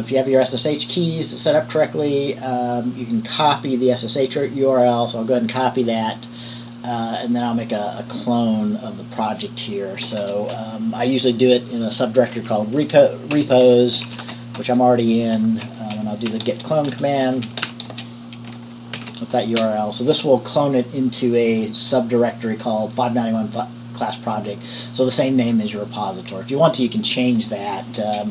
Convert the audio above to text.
If you have your SSH keys set up correctly, you can copy the SSH URL, so I'll go ahead and copy that, and then I'll make a clone of the project here. So I usually do it in a subdirectory called repos, which I'm already in, and I'll do the git clone command with that URL. So this will clone it into a subdirectory called 591 class project, so the same name as your repository. If you want to, you can change that.